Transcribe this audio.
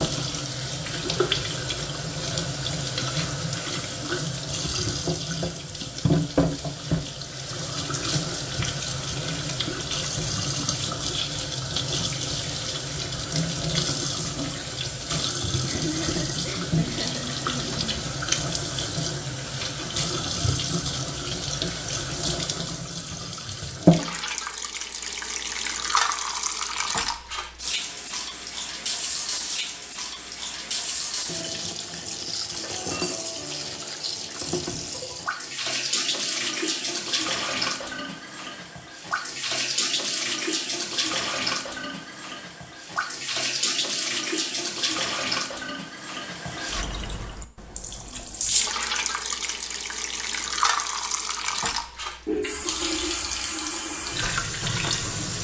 (no speech)